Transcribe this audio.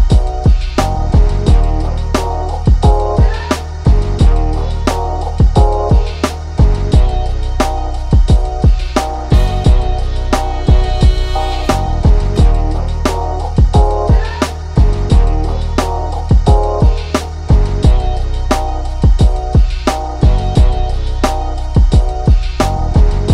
(no speech)